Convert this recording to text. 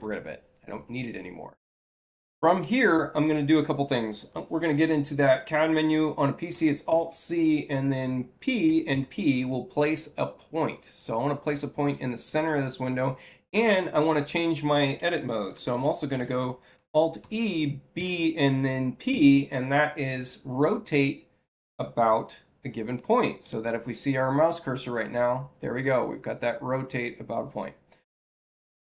rid of it. I don't need it anymore. From here, I'm going to do a couple things. We're going to get into that CAD menu. On a PC, it's Alt-C, and then P and P will place a point. So I want to place a point in the center of this window, and I want to change my edit mode. So I'm also going to go Alt-E, B, and then P, and that is rotate about a given point. So that if we see our mouse cursor right now, there we go. We've got that rotate about a point.